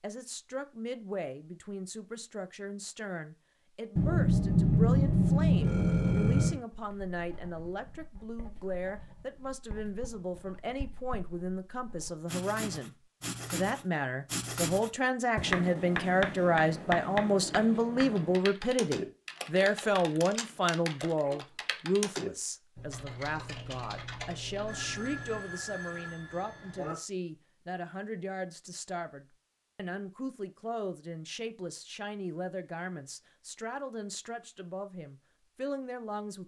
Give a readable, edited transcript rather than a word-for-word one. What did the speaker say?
As it struck midway between superstructure and stern, it burst into brilliant flame, releasing upon the night an electric blue glare that must have been visible from any point within the compass of the horizon. For that matter, the whole transaction had been characterized by almost unbelievable rapidity. There fell one final blow, ruthless as the wrath of God. A shell shrieked over the submarine and dropped into the sea, not 100 yards to starboard. And uncouthly clothed in shapeless, shiny leather garments, straddled and stretched above him, filling their lungs with